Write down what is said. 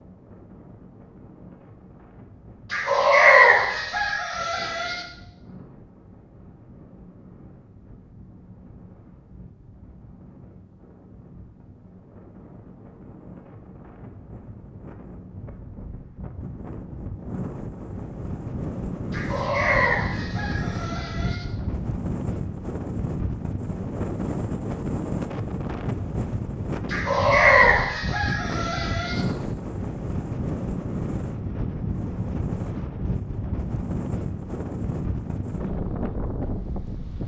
(no speech)